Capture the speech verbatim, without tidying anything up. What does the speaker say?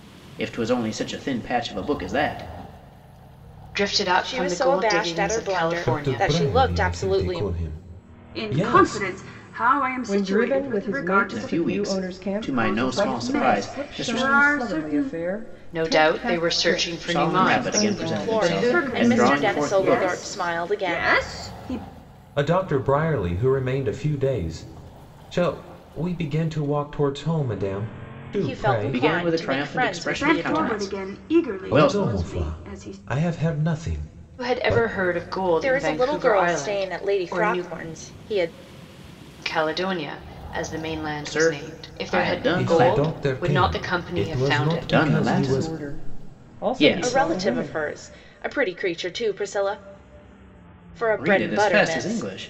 if 'twas only such a thin patch of a book as that. Drifted up she from the gold diggings of California that she looked absolutely in yes. confidence how I am when situated with, with regard to a few weeks. To my no small surprise, Mister No doubt they were searching for new mines. Again presented himself, and Mister Dennis Oglethorpe smiled again. Yes. He... A Doctor Brierly who remained a few days. Shall we begin to walk towards home, Madame? Do he felt he began with a triumphant expression of countenance. Again, eagerly. Well, I have had nothing. Who had ever heard of gold there in Vancouver Island? There is a little girl Island, staying at Lady Throckmorton's. He had Caledonia, as the mainland Sir, was named. If there had been gold, would not the company have found it? Done the last order. Also, yes. A relative of hers, a pretty creature too, Priscilla. For a bread and butter, miss. English.